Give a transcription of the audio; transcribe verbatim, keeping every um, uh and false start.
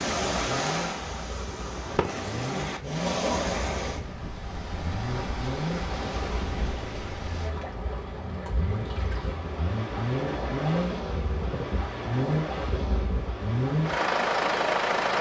(no speech)